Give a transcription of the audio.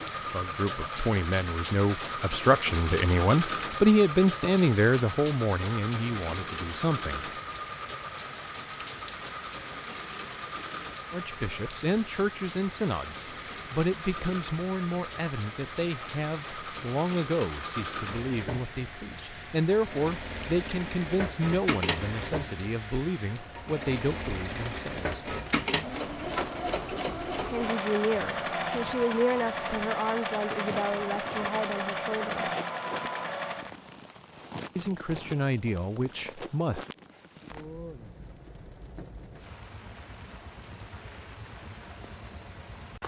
A group of 20 men was no obstruction to anyone, but he had been standing there the whole morning and he wanted to do something. Archbishops and churches and synods, but it becomes more and more evident that they have long ago ceased to believe in what they preach, and therefore they can convince no one of the necessity of believing what they don't believe themselves. Kenzie drew near, till she was near enough to put her arms round Isabel and rest her head on her shoulder. Amazing Christian ideal which must